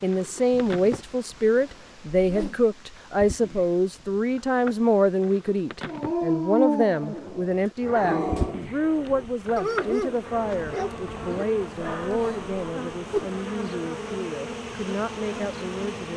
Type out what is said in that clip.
In the same wasteful spirit, they had cooked, I suppose, 3 times more than we could eat, and one of them, with an empty laugh, threw what was left into the fire, which blazed and roared again over this unusual field. Could not make out the words of it.